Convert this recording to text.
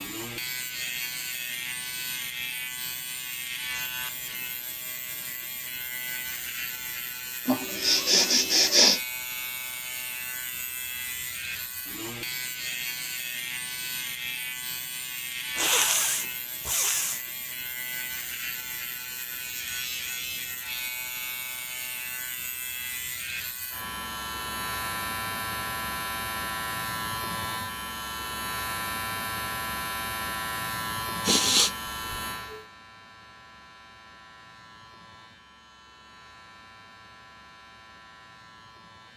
(no speech)